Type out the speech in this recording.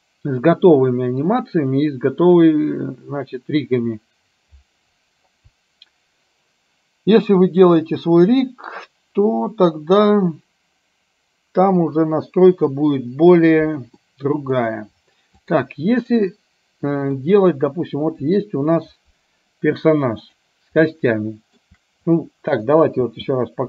с готовыми анимациями и с готовыми, значит, ригами. Если вы делаете свой риг, то тогда там уже настройка будет более другая. Так, если делать, допустим, вот есть у нас персонаж с костями. Ну, так, давайте вот еще раз покажу.